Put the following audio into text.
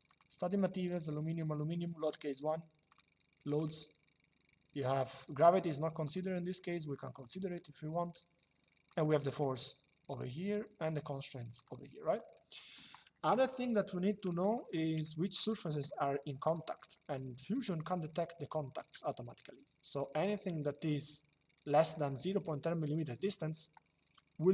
Starting materials, aluminium, load case 1. Loads, you have gravity is not considered in this case, we can consider it if we want. And we have the force over here and the constraints over here, right? Other thing that we need to know is which surfaces are in contact, and Fusion can detect the contacts automatically. So anything that is less than 0.10 mm distance